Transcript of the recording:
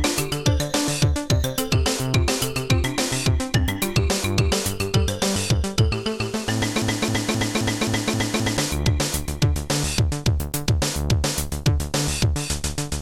(no speech)